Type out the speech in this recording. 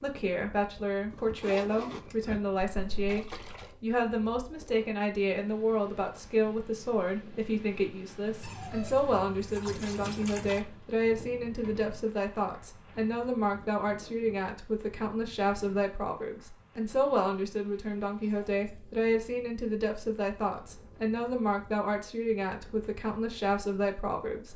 Look here, Bachelor Portuelo, returned the licentiate. You have the most mistaken idea in the world about skill with the sword, if you think it useless. And so well understood, returned Don Quixote, that I have seen into the depths of thy thoughts, and know the mark thou art shooting at with the countless shafts of thy proverbs. And so well understood, returned Don Quixote, that I have seen into the depths of thy thoughts, and know the mark thou art shooting at with the countless shafts of thy proverbs.